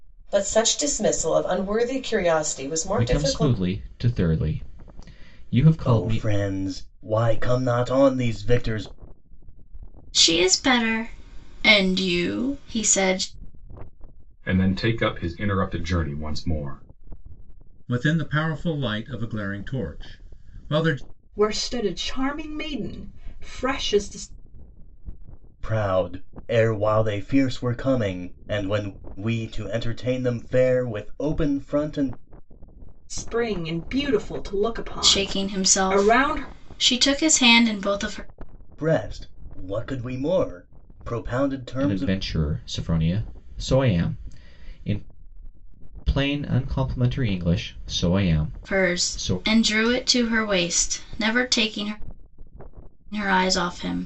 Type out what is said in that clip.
But such dismissal of unworthy curiosity was more difficult. We come smoothly to thirdly. You have called me... friends, why come not on these victors? She is better. And you, he said. And then take up his interrupted journey once more. Within the powerful light of a glaring torch. Where stood a charming maiden, fresh as the... proud, ere while they fierce were coming, and when we to entertain them fair with open front and... spring and beautiful to look upon. Shaking himself. Around her. She took his hand in both of her... breast. What could we more? Propounded terms an adventurer, Sophronia. So I am. In plain, uncomplimentary English, so I am. Hers. So... and drew it to her waist, never taking her eyes off him.